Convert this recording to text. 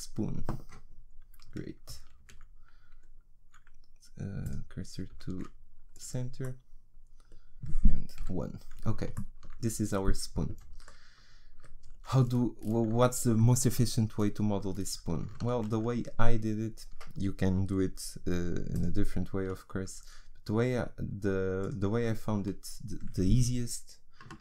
spoon. Great. Cursor to center and 1. Okay, this is our spoon. What's the most efficient way to model this spoon? Well, the way I did it, you can do it in a different way, of course. But the way I found it the easiest